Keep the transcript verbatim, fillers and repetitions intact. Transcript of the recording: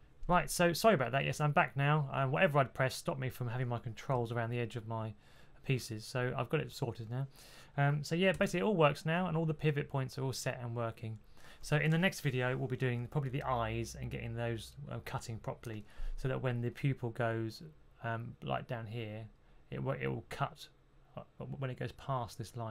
Right, so sorry about that. Yes, I'm back now. Uh, whatever I'd pressed stopped me from having my controls around the edge of my pieces. So I've got it sorted now. Um, so yeah, basically it all works now, and all the pivot points are all set and working. So in the next video, we'll be doing probably the eyes and getting those uh, cutting properly, so that when the pupil goes um, like down here, it, it will cut when it goes past this line.